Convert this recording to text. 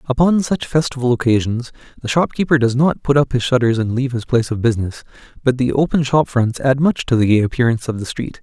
Upon such festival occasions, the shopkeeper does not put up his shutters and leave his place of business, but the open shop fronts add much to the gay appearance of the street.